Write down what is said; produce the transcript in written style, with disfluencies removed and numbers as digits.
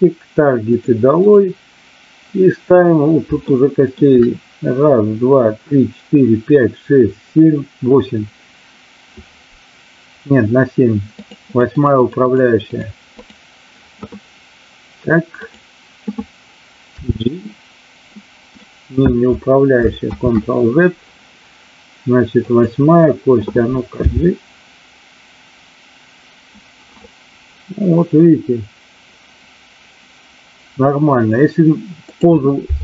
крестик, таргеты долой. И ставим, тут уже костей 1, 2, 3, 4, 5, 6, 7, 8. Нет, на 7. 8-я управляющая. Так. G. Не управляющая. Ctrl-Z. Значит, 8-я кость. А ну-ка, G. Вот видите. Нормально. Если позу